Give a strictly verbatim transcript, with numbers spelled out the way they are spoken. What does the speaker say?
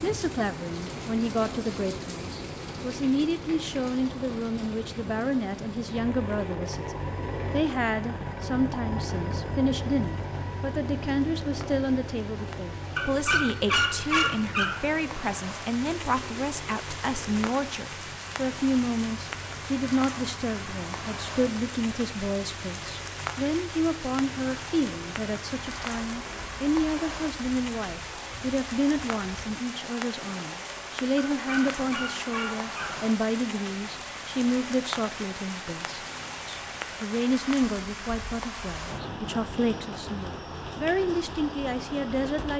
Mister Clavering, when he got to the great house, was immediately shown into the room in which the Baronet and his younger brother were sitting. They had, some time since, finished dinner, but the decanters were still on the table before them. Felicity ate two in her very presence, and then brought the rest out to us in the orchard. For a few moments he did not disturb her, but stood looking at his boy's face. Then came upon her a feeling that at such a time any other husband and wife would have been at once in each other's arms. She laid her hand upon his shoulder, and by degrees she moved it softly to his breast. The rain is mingled with white butterflies, which are flakes of snow. Very indistinctly I see a desert like